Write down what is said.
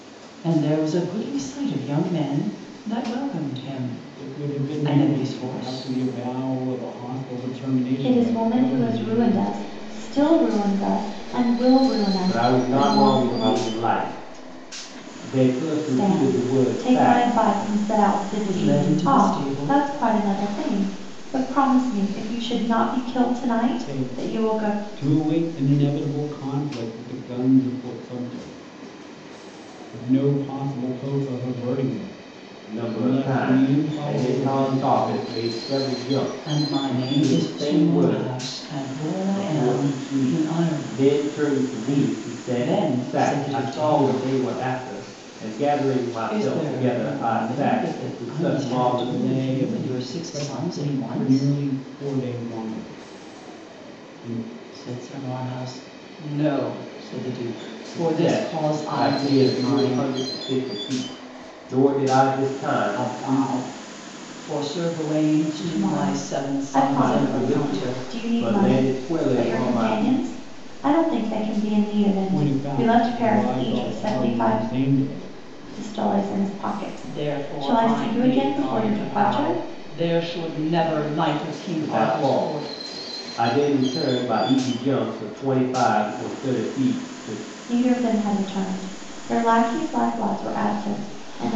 And there was a goodly sight of young men that welcomed him. And then discourse. It is woman who has ruined us, still ruins us, and will ruin us. But I was not long about his life. They first repeated the word take my advice and set out busy. That's quite another thing. But promise me, if you should not be killed tonight, that you will go to await an inevitable conflict with the guns of Fort Sumter, with no possible hope of averting it. Number of times, and his Collins office made several jumps. And my name is same words, and where I am, you honor me. Then turned to me, he said, in fact, I saw what they were after, and gathering myself together, I sat with such marvelous name with your 6 sons in once. For nearly 4 days longer. Said Sir Marhaus. No, said the Duke. For this cause I did 150 feet. Nor did I this time. For Sir Gawain to my 7 sons and the counter. Do you need money for your companions? I don't think they can be in need of it. We left Paris each with 75 pistoles in his pocket. Therefore, shall I see you again before your departure? There should never light of King Arthur's court. I then returned by easy jumps of 25 or 30 feet. Neither of them had returned. Their lackeys likewise were absent.